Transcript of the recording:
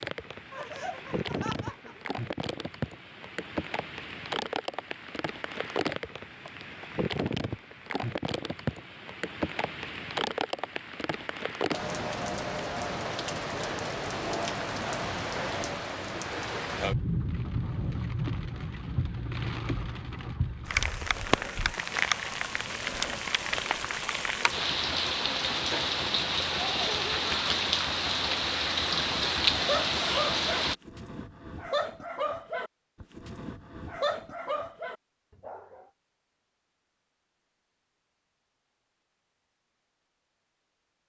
(no speech)